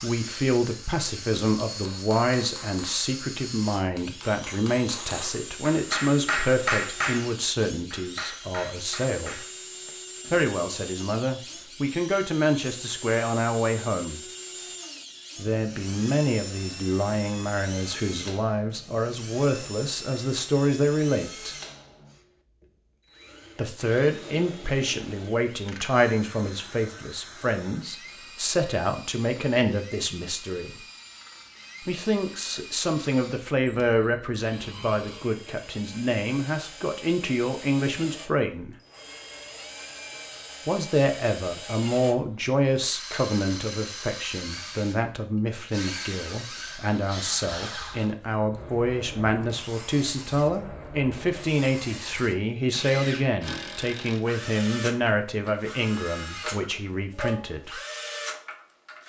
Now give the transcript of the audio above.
we feel the pacifism of the wise and secretive mind that remains tacit when its most perfect inward certainties are assailed. "Very well," said his mother. "We can go to Manchester Square on our way home." There be many of these lying mariners whose lives are as worthless as the stories they relate. The third, impatiently waiting tidings from his faithless friends, set out to make an end of this mystery. "Methinks something of the flavour represented by the good captain's name hath got into your Englishman's brain. Was there ever a more joyous covenant of affection than that of Mifflin Gill and ourself in our boyish madness for Tusitala?" In 1583 he sailed again, taking with him the narrative of Ingram, which he reprinted.